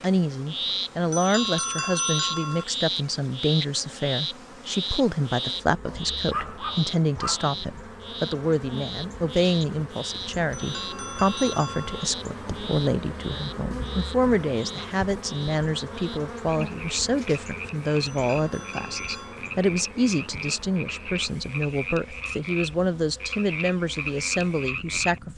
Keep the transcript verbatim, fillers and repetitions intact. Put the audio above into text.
Uneasy, and alarmed lest her husband should be mixed up in some dangerous affair, she pulled him by the flap of his coat, intending to stop him, but the worthy man, obeying the impulse of charity, promptly offered to escort the poor lady to her home. In former days, the habits and manners of people of quality were so different from those of all other classes that it was easy to distinguish persons of noble birth. That he was one of those timid members of the assembly who sacrificed